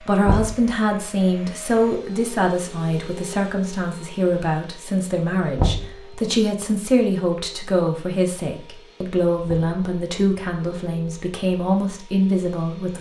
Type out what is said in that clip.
But her husband had seemed so dissatisfied with the circumstances hereabout since their marriage that she had sincerely hoped to go for his sake. The glow of the lamp and the 2 candle flames became almost invisible with the